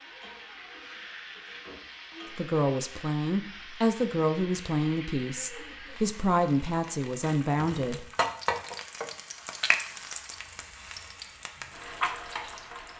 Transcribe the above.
The girl was playing, as the girl who was playing the piece. His pride in Patsy was unbounded.